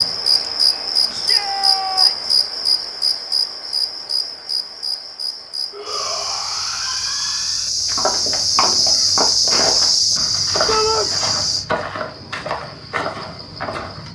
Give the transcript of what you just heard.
(no speech)